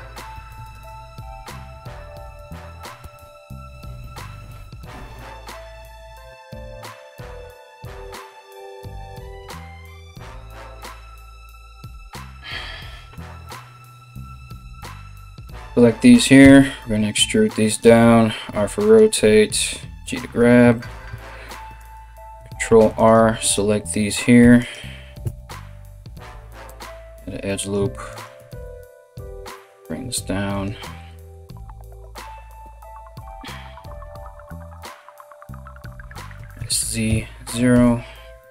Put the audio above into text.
Select these here. We're going to extrude these down. R for rotate, G to grab. Control R, select these here. Add an edge loop. Bring this down. Z0.